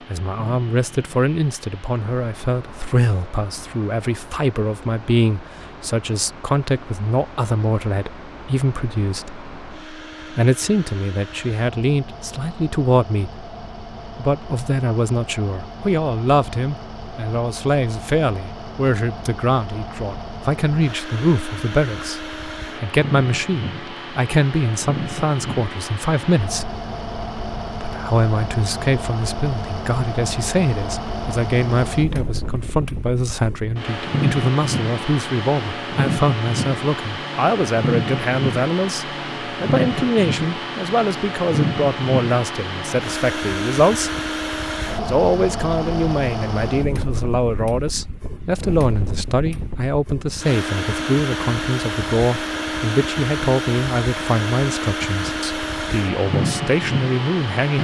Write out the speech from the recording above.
As my arm rested for an instant upon her, I felt a thrill pass through every fiber of my being, such as contact with no other mortal had even produced. And it seemed to me that she had leaned slightly toward me, but of that I was not sure. We all loved him, and our slaves fairly worshipped the ground he trod. If I can reach the roof of the barracks and get my machine, I can be in some advanced quarters in 5 minutes. How am I to escape from this building, guarded as you say it is? As I gained my feet, I was confronted by the sentry, and into the muzzle of whose revolver I found myself looking. I was ever a good hand with animals, and by inclination, as well as because it brought more lasting and satisfactory results. I was always kind and humane in my dealings with the lower orders. Left alone in the study, I opened the safe and withdrew the contents of the drawer in which he had told me I would find my instructions. The almost stationary moon hanging